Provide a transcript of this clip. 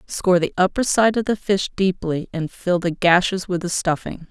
Score the upper side of the fish deeply and fill the gashes with the stuffing.